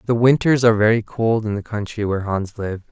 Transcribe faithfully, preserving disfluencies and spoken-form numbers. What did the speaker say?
The winters are very cold in the country where Hans lived.